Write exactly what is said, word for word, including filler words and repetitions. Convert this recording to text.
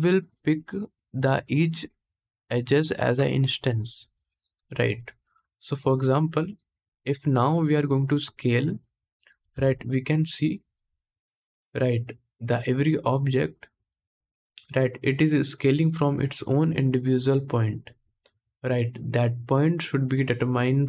will pick the each edges as an instance, right? So for example, if now we are going to scale, right, we can see, right, the every object, right, it is scaling from its own individual point, right? That point should be determined